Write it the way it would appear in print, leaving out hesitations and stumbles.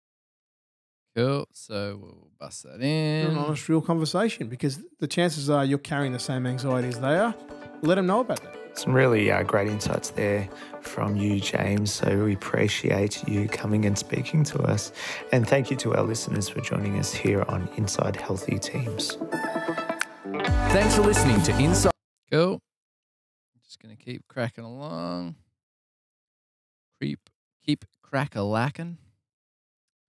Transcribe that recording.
Cool. So we'll bust that in. An honest, real conversation, because the chances are you're carrying the same anxiety as they are. Let them know about that. Some really great insights there from you, James. So we appreciate you coming and speaking to us. And thank you to our listeners for joining us here on Inside Healthy Teams. Thanks for listening to Inside. Cool. Just going to keep cracking along. Keep crack-a-lacking.